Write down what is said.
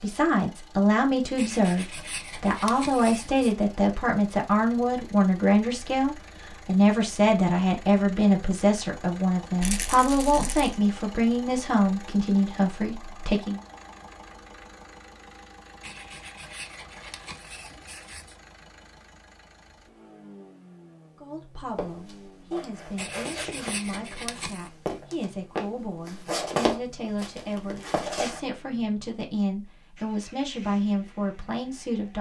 Besides, allow me to observe that although I stated that the apartments at Arnwood were on a grander scale, I never said that I had ever been a possessor of one of them. Pablo won't thank me for bringing this home, continued Humphrey, taking... Gold Pablo. He has been ill-treating my poor cat. He is a cruel boy, handed a tailor to Edward. I sent for him to the inn, and was measured by him for a plain suit of